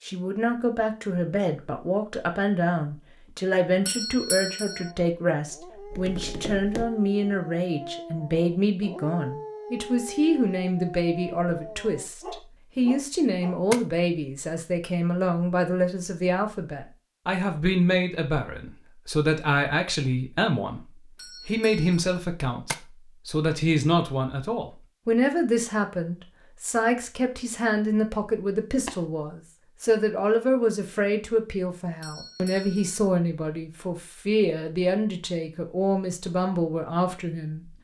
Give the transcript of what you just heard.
She would not go back to her bed, but walked up and down, till I ventured to urge her to take rest, when she turned on me in a rage and bade me be gone. It was he who named the baby Oliver Twist. He used to name all the babies as they came along by the letters of the alphabet. I have been made a baron, so that I actually am one. He made himself a count, so that he is not one at all. Whenever this happened, Sikes kept his hand in the pocket where the pistol was, so that Oliver was afraid to appeal for help whenever he saw anybody, for fear the undertaker or Mr. Bumble were after him.